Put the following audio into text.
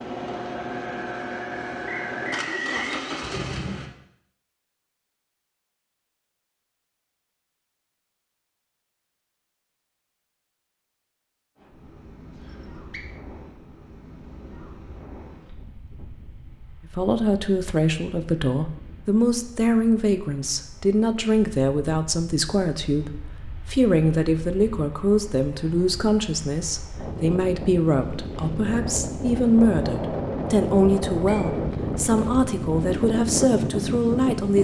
I followed her to the threshold of the door. The most daring vagrants did not drink there without some disquietude, fearing that if the liquor caused them to lose consciousness, they might be robbed or perhaps even murdered. Then only too well, some article that would have served to throw light on the